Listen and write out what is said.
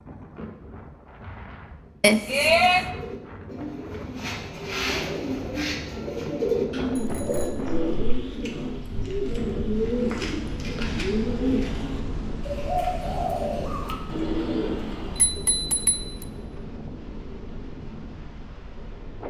(no speech)